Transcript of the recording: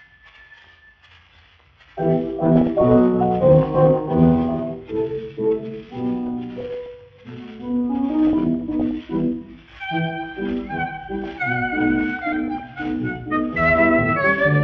(no speech)